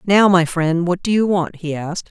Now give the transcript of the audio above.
"Now, my friend, what do you want?" he asked.